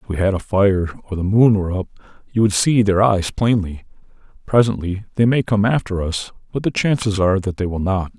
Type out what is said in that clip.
If we had a fire or the moon were up, you would see their eyes plainly. Presently they may come after us, but the chances are that they will not.